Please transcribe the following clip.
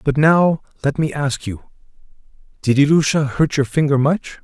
But now, let me ask you, did Irusha hurt your finger much?